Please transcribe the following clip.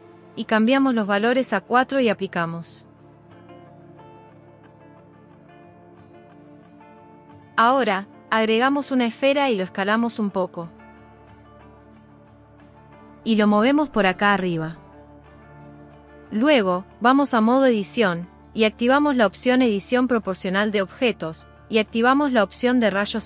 Y cambiamos los valores a 4 y aplicamos. Ahora, agregamos una esfera y lo escalamos un poco. Y lo movemos por acá arriba. Luego, vamos a modo edición, y activamos la opción edición proporcional de objetos, y activamos la opción de rayos